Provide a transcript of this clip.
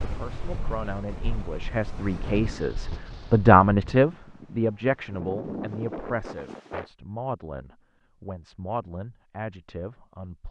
The personal pronoun in English has three cases: the dominative, the objectionable, and the oppressive, whence maudlin, adjective, unpleasant.